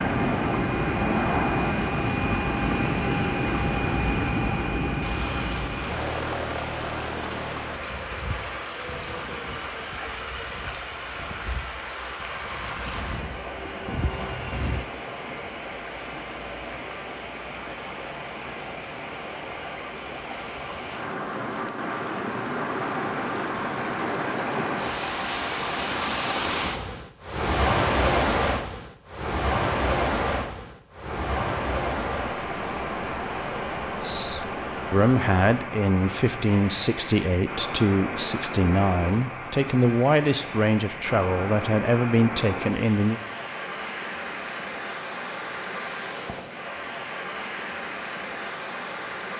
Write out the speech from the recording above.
Rome had, in 1568-69, taken the widest range of travel that had ever been taken in the